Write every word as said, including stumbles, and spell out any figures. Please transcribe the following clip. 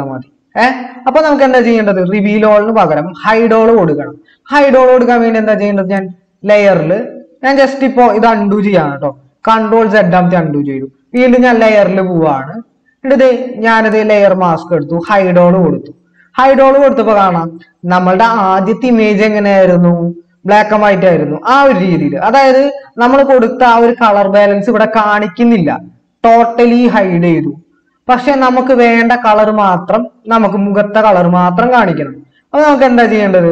മതി. ഏഹ് അപ്പൊ നമുക്ക് എന്താ ചെയ്യേണ്ടത്? റിവീൽ ഓളിന് പകരം ഹൈഡ് ഓൾ കൊടുക്കണം. ഹൈഡ് ഓൾ കൊടുക്കാൻ വേണ്ടി എന്താ ചെയ്യേണ്ടത്? ഞാൻ ലെയറിൽ ഞാൻ ജസ്റ്റ് ഇപ്പോ ഇത് അൺഡു ചെയ്യാണ് കേട്ടോ. കൺട്രോൾ സെഡ് ആമത്തെ അൺഡു ചെയ്തു. വീണ്ടും ഞാൻ ലെയറിൽ പോവാണ്. എന്നിട്ട് ഞാനിത് ലെയർ മാസ്ക് എടുത്തു, ഹൈഡ് ഓൾ കൊടുത്തു. ഹൈഡ് ഓൾ കൊടുത്തപ്പോ കാണാം നമ്മളുടെ ആദ്യത്തെ ഇമേജ് എങ്ങനെയായിരുന്നു? ബ്ലാക്ക് ആൻഡ് വൈറ്റ് ആയിരുന്നു. ആ ഒരു രീതിയിൽ, അതായത് നമ്മൾ കൊടുത്ത ആ ഒരു കളർ ബാലൻസ് ഇവിടെ കാണിക്കുന്നില്ല, ടോട്ടലി ഹൈഡ് ചെയ്തു. പക്ഷെ നമുക്ക് വേണ്ട കളർ മാത്രം, നമുക്ക് മുഖത്തെ കളർ മാത്രം കാണിക്കണം. അപ്പൊ നമുക്ക് എന്താ ചെയ്യേണ്ടത്?